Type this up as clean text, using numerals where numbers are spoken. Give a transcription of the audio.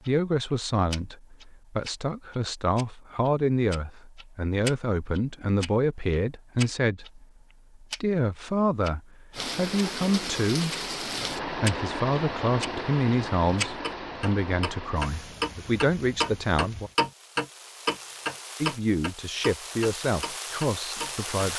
The ogress was silent, but stuck her staff hard in the earth, and the earth opened, and the boy appeared, and said, "Dear father, have you come too?" And his father clasped him in his arms and began to cry. If we don't reach the town, leave you to shift for yourself. Cross, replied